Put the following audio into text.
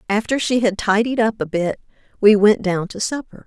After she had tidied up a bit, we went down to supper.